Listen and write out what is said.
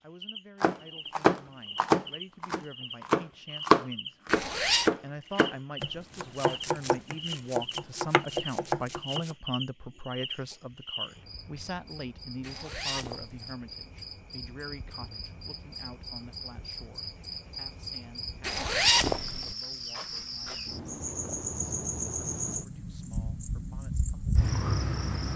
I was in a very idle frame of mind, ready to be driven by any chance wind, and I thought I might just as well turn my evening walk to some account by calling upon the proprietress of the card. We sat late in the little parlour of the Hermitage, a dreary cottage looking out on the flat shore, half sand, half the low water lying in the sea. Her feet were too small, her bonnet tumbled over her head,